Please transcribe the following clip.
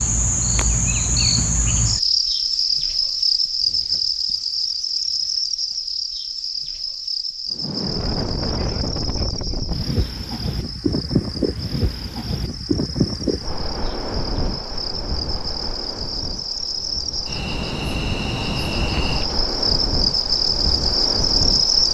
(no speech)